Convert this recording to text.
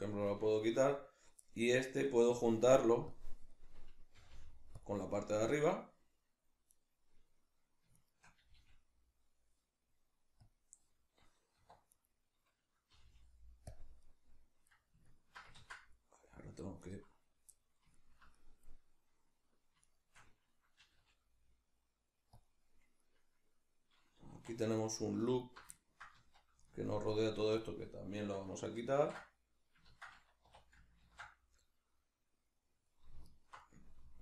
por ejemplo, lo puedo quitar y puedo juntarlo con la parte de arriba. Ahora tengo que... Aquí tenemos un loop que nos rodea todo esto, que también lo vamos a quitar.